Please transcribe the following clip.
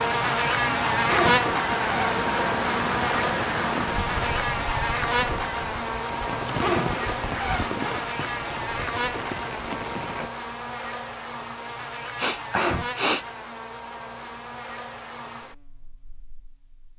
(no speech)